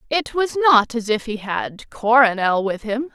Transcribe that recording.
It was not as if he had Coronel with him.